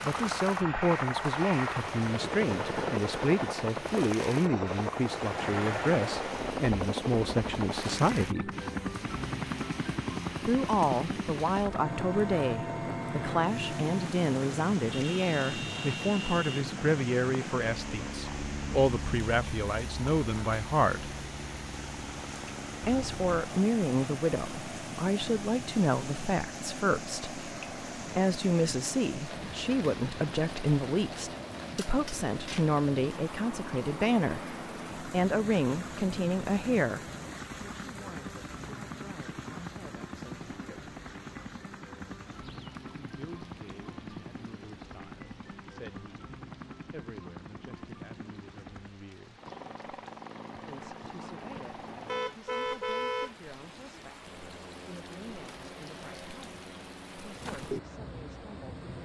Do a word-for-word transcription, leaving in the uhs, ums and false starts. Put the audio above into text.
But this self-importance was long kept in restraint, and displayed itself fully only with increased luxury of dress, and in a small section of society. Through all the wild October day, the clash and din resounded in the air. They form part of his breviary for aesthetes. All the pre-Raphaelites know them by heart. As for marrying the widow, I should like to know the facts first. As to Missus C, she wouldn't object in the least. The Pope sent to Normandy a consecrated banner, and a ring containing a hare.